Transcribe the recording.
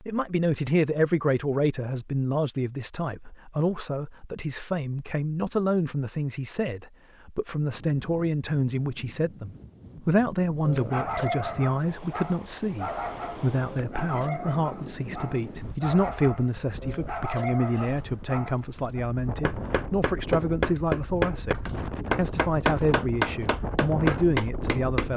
It might be noted here that every great orator has been largely of this type, and also that his fame came not alone from the things he said, but from the stentorian tones in which he said them. Without their wonder work to adjust the eyes, we could not see. Without their power, the heart would cease to beat. He does not feel the necessity for becoming a millionaire to obtain comforts like the Alimentive, nor for extravagancies like the Thoracic. He has to fight out every issue, and while he's doing it, the other fellow